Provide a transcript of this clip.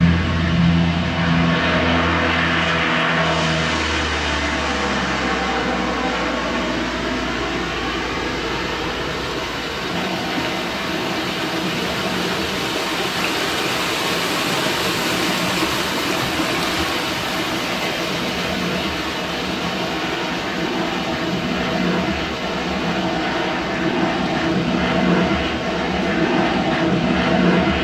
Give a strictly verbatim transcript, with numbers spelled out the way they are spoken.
(no speech)